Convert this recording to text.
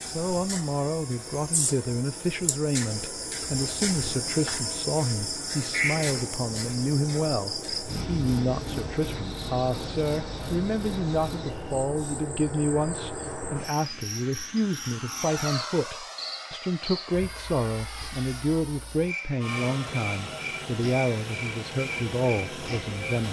So on the morrow they brought him thither in a fisher's raiment, and as soon as Sir Tristram saw him, he smiled upon him and knew him well. He knew not Sir Tristram. "Ah, sir, remember you not of the fall you did give me once, and after you refused me to fight on foot?" Tristram took great sorrow, and endured with great pain long time, for the arrow that he was hurt withal was in venom.